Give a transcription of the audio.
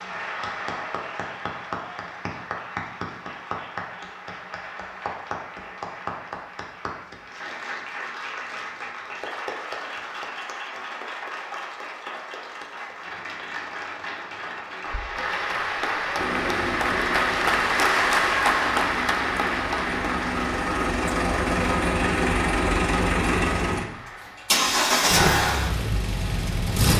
(no speech)